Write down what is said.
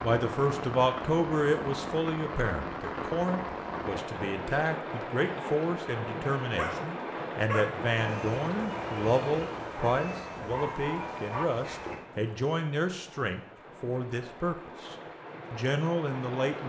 By the 1st of October, it was fully apparent that Corinth was to be attacked with great force and determination, and that Van Dorn, Lovell, Price, Willoughby, and Rust had joined their strength for this purpose. General in the late